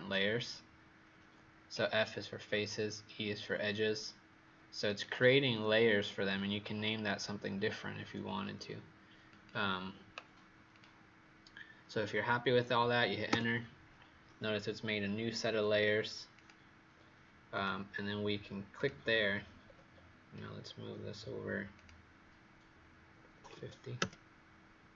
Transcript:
layers. So F is for faces, E is for edges. So it's creating layers for them, and you can name that something different if you wanted to. So if you're happy with all that, you hit enter. Notice it's made a new set of layers, and then we can click there. Now let's move this over 50.